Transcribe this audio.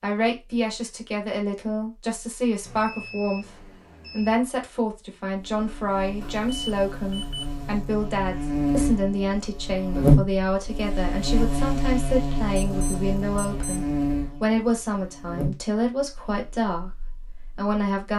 I raked the ashes together a little, just to see a spark of warmth, and then set forth to find John Fry, Jem Slocum, and Bill Dadd listened in the antechamber for the hour together, and she would sometimes sit playing with the window open, when it was summertime, till it was quite dark, and when I have gone